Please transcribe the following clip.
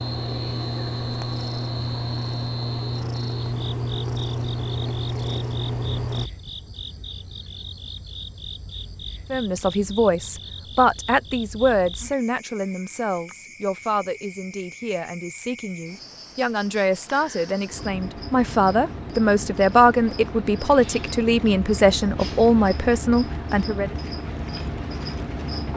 Firmness of his voice, but at these words, so natural in themselves, "Your father is indeed here and is seeking you," young Andreas started and exclaimed, "My father? The most of their bargain, it would be politic to leave me in possession of all my personal and hereditary..."